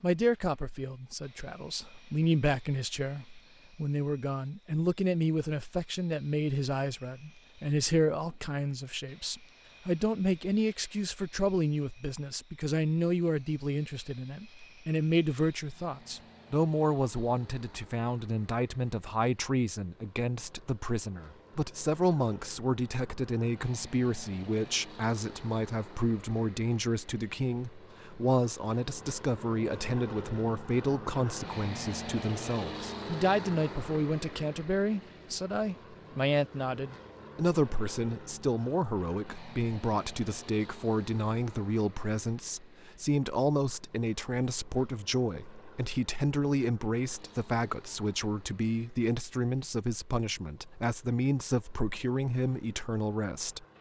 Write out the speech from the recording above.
"My dear Copperfield," said Traddles, leaning back in his chair when they were gone, and looking at me with an affection that made his eyes red, and his hair all kinds of shapes, "I don't make any excuse for troubling you with business, because I know you are deeply interested in it, and it may divert your thoughts." No more was wanted to found an indictment of high treason against the prisoner. But several monks were detected in a conspiracy which, as it might have proved more dangerous to the king, was, on its discovery, attended with more fatal consequences to themselves. "He died the night before we went to Canterbury?" said I. My aunt nodded. Another person, still more heroic, being brought to the stake for denying the real presence, seemed almost in a transport of joy, and he tenderly embraced the faggots which were to be the instruments of his punishment, as the means of procuring him eternal rest.